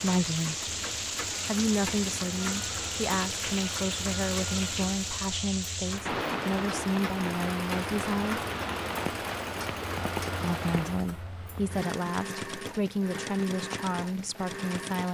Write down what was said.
My Jane, have you nothing to say to me? He asked, coming closer to her with an imploring passion in his face never seen by Mary in Leslie's eyes. "Oh, Gwendolyn," he said at last, breaking the tremulous charm sparkling in silence.